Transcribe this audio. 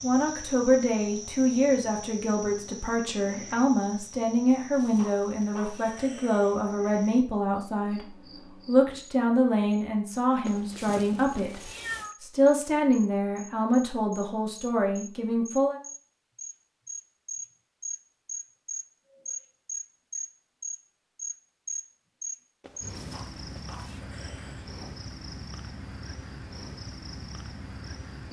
One October day, 2 years after Gilbert's departure, Alma, standing at her window in the reflected glow of a red maple outside, looked down the lane and saw him striding up it. Still standing there, Alma told the whole story, giving full